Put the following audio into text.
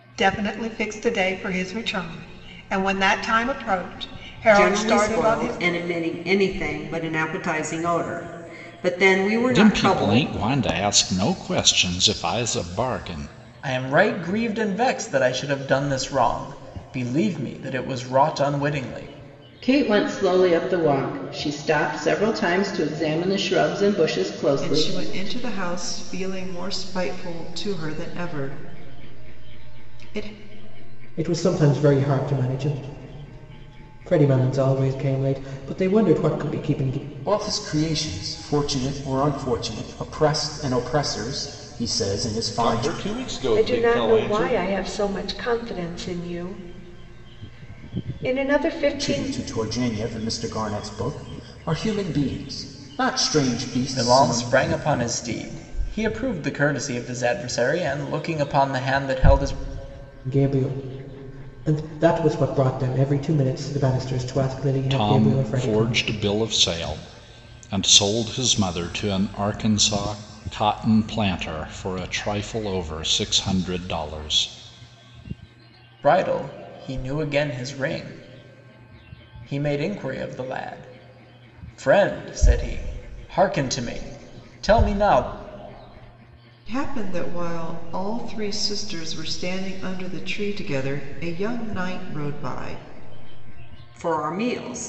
definitely fixed a day for his return, and when that time approached, Harold started on his and emitting anything but an appetizing odor. But then we were not troubled. Them people ain't going to ask no questions if I's a bargain. I am right grieved and vexed that I should have done this wrong. Believe me that it was wrought unwittingly. Kate went slowly up the walk. She stopped several times to examine the shrubs and bushes closely. And she went into the house feeling more spiteful to her than ever. It was sometimes very hard to manage him. Freddy Malins always came late, but they wondered what could be keeping all his creations, fortunate or unfortunate, oppressed and oppressors, he says in his fine. 2 weeks ago, I do not know why I have so much confidence in you. In another 15 to Turgenev in Mr. Garnett's book are human beings, not strange beasts. Milon sprang upon his steed. He approved the courtesy of his adversary, and looking upon the hand that held his Gabriel. And that was what brought them every 2 minutes to the banisters to ask Lily had Gabriel or Freddy forged a bill of sale and sold his mother to an Arkansas cotton planter for a trifle over $600. Bridle, he knew again his ring. He made inquiry of the lad. "Friend," said he, "hearken to me. Tell me now." It happened that while all three sisters were standing under the tree together, a young knight rode by. For our meals,